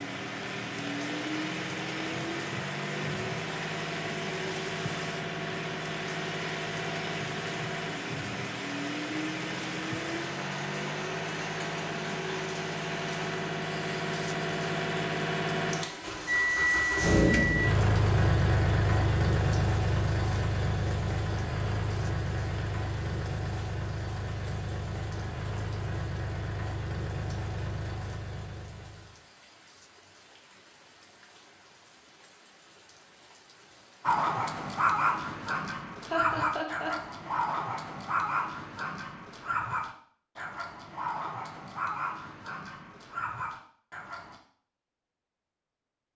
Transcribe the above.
(no speech)